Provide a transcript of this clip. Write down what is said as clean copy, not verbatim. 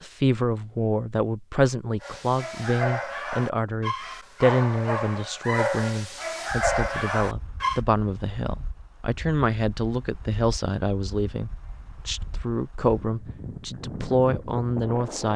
fever of war that would presently clog vein and artery, deaden nerve, and destroy brain had still to develop. The bottom of the hill. I turned my head to look at the hillside I was leaving, through Cobram, to deploy on the north side